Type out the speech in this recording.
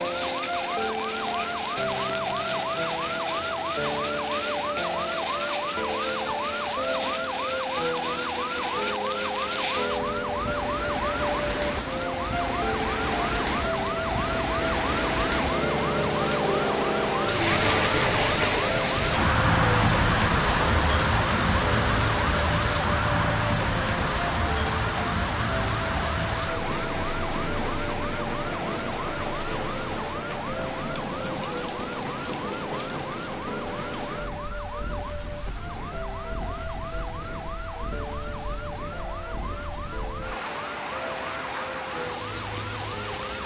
(no speech)